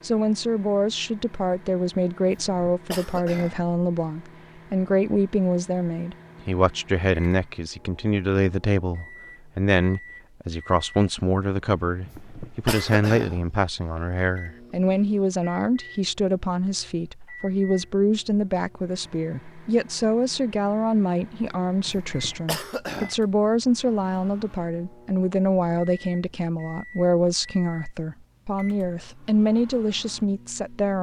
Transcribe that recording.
So when Sir Bors should depart, there was made great sorrow for the parting of Helen le Blanc, and great weeping was there made. He watched her head and neck as he continued to lay the table, and then, as he crossed once more to the cupboard, he put his hand lightly in passing on her hair. And when he was unarmed, he stood upon his feet, for he was bruised in the back with a spear. Yet so as Sir Galeron might, he armed Sir Tristram. But Sir Bors and Sir Lionel departed, and within a while they came to Camelot, where was King Arthur, upon the earth, and many delicious meats set thereon.